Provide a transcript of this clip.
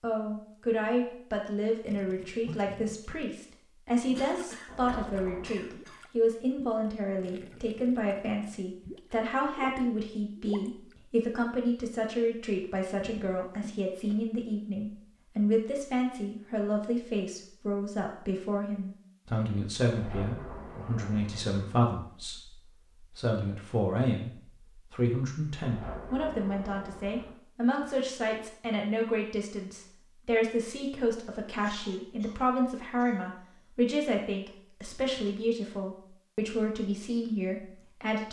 Oh, could I but live in a retreat like this priest? As he thus thought of a retreat, he was involuntarily taken by a fancy that how happy would he be if accompanied to such a retreat by such a girl as he had seen in the evening. And with this fancy, her lovely face rose up before him. Sounding at 7 p.m, 187 fathoms. Sounding at 4 a.m, 310. One of them went on to say, among such sights, and at no great distance, there is the sea coast of Akashu in the province of Harima, which is, I think, especially beautiful, which were to be seen here, added